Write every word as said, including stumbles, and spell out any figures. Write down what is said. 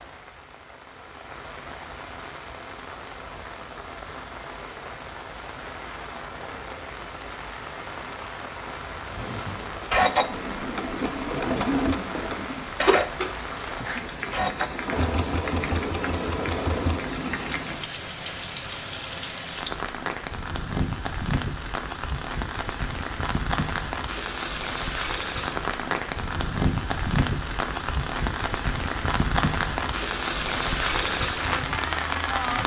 (no speech)